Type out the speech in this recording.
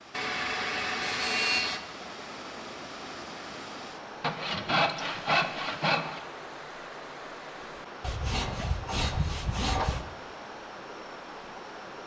(no speech)